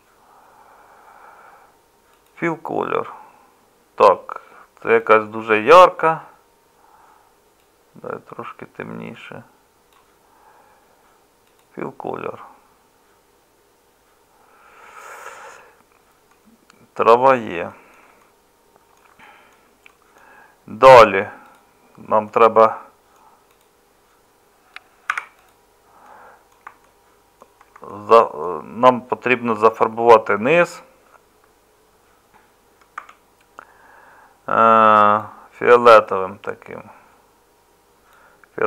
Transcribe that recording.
Філ-колір. Так, це якась дуже ярка. Дай трошки темніше. Філ-колір. Трава є. Далі нам треба нам потрібно зафарбувати низ фіолетовим таким.